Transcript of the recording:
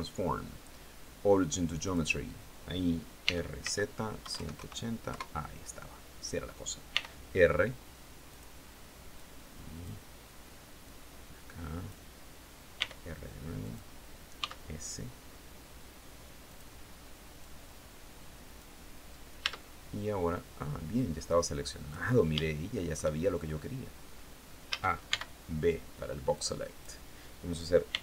transform origin to geometry. Ahí RZ180. Ahí estaba. Así era la cosa. R. Acá. R de nuevo. S. Y ahora, bien, ya estaba seleccionado. Mire, ella ya sabía lo que yo quería. A, B para el box select. Vamos a hacer